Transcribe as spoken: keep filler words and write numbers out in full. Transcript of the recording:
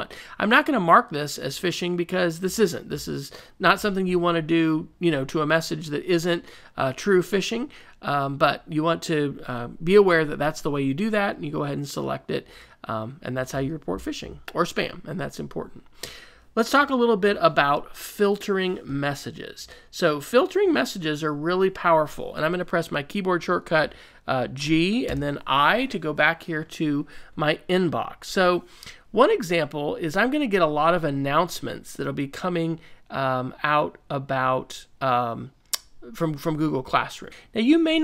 I'm not going to mark this as phishing because this isn't. This is not something you want to do, you know, to a message that isn't uh, true phishing. Um, but you want to uh, be aware that that's the way you do that, and you go ahead and select it, um, and that's how you report phishing or spam, and that's important. Let's talk a little bit about filtering messages. So filtering messages are really powerful, and I'm going to press my keyboard shortcut uh, G and then I to go back here to my inbox. So one example is I'm going to get a lot of announcements that will be coming um, out about um, from, from Google Classroom. Now you may